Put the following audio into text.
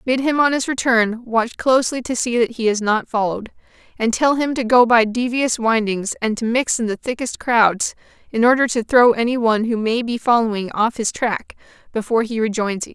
Bid him on his return watch closely to see that he is not followed, and tell him to go by devious windings and to mix in the thickest crowds, in order to throw anyone who may be following off his track before he rejoins you.